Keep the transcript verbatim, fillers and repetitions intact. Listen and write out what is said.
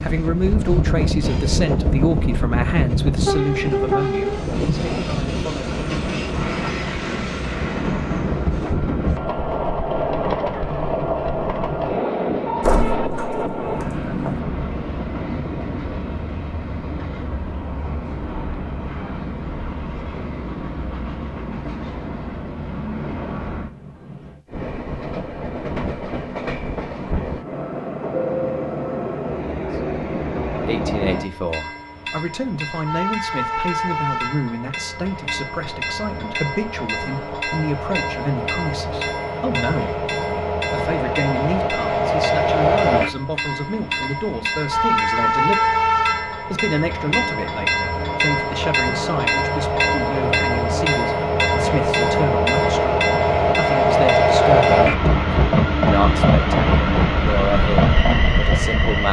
Having removed all traces of the scent of the orchid from our hands with a solution of ammonia, eighteen eighty-four. I returned to find Nayland Smith pacing about the room in that state of suppressed excitement habitual with him in the approach of any crisis. Oh no! A favourite game in these parts is snatching loaves and bottles of milk from the doors first thing as they're delivered. There's been an extra lot of it lately, thanks to the shuddering sign which was pulled over hanging cedars and Smith's eternal maelstrom. Nothing was there to disturb him. Not spectacular, nor a hill, but a simple